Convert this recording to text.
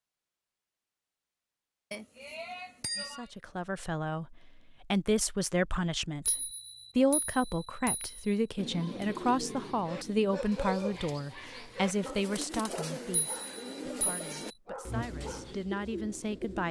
Such a clever fellow. And this was their punishment. The old couple crept through the kitchen and across the hall to the open parlor door, as if they were stalking a thief. But Cyrus did not even say goodbye